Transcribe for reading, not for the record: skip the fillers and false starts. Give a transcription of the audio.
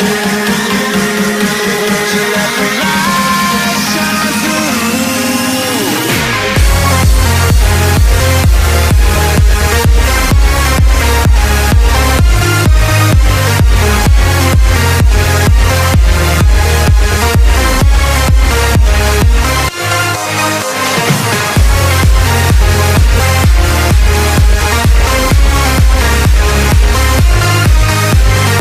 (no speech)